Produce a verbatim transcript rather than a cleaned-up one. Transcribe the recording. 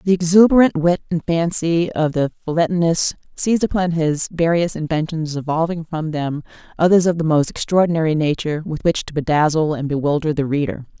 The exuberant wit and fancy of the Philetonist seized upon his various inventions, evolving from them others of the most extraordinary nature with which to bedazzle and bewilder the reader.